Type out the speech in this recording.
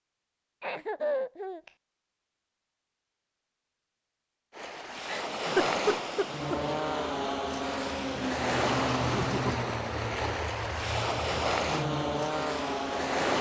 (no speech)